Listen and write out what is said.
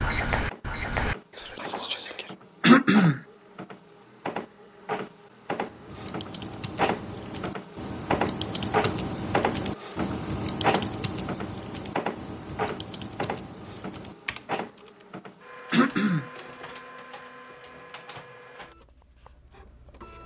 (no speech)